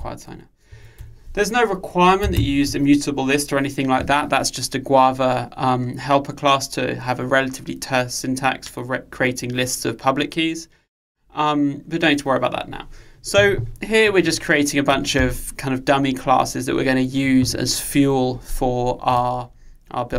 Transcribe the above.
Quiet owner. There's no requirement that you use immutable list or anything like that. That's just a Guava helper class to have a relatively terse syntax for creating lists of public keys. But don't need to worry about that now. So here we're just creating a bunch of kind of dummy classes that we're going to use as fuel for our build.